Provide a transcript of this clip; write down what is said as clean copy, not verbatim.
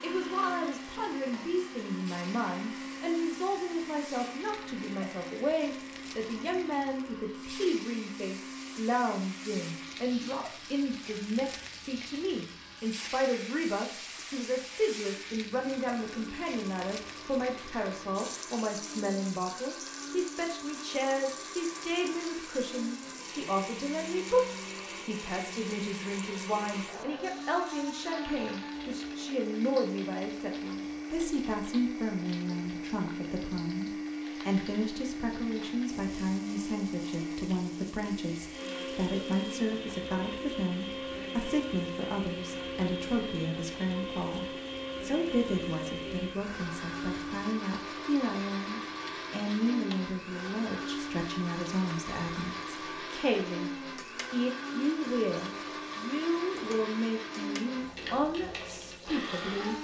It was while I was pondering these things in my mind, and resolving with myself not to give myself away, that the young man with the pea–green face lounged in and dropped into the next seat to me. In spite of rebuffs, he was assiduous in running down the companion–ladder for my parasol or my smelling–bottle. He fetched me chairs, he stayed me with cushions, he offered to lend me books, he pestered me to drink his wine, and he kept Elsie champagne, which she annoyed me by accepting. This he fastened firmly around the trunk of the pine, and finished his preparations by tying his handkerchief to one of the branches, that it might serve as a guide for them, a signal for others, and a trophy of his grand fall. So vivid was it that he woke himself by crying out, "Here I am!" and nearly under the ledge, stretching out his arms to Agnes. "Kaylee, if you will make me unspeakably